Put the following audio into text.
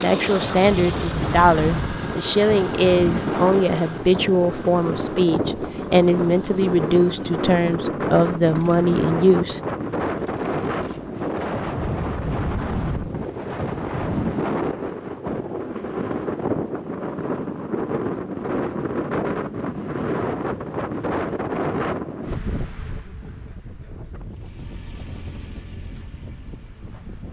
The actual standard is the dollar. The shilling is only a habitual form of speech and is mentally reduced to terms of the money in use.